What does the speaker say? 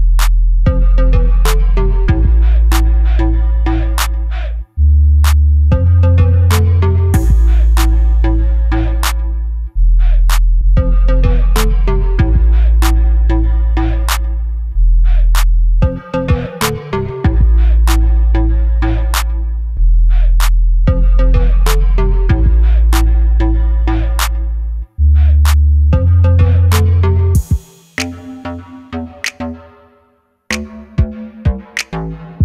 (no speech)